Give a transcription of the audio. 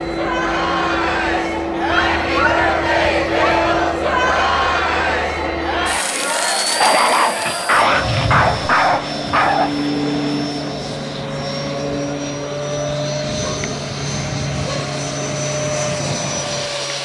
(no speech)